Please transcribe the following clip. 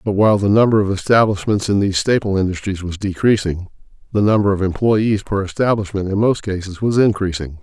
But while the number of establishments in these staple industries was decreasing, the number of employees per establishment in most cases was increasing.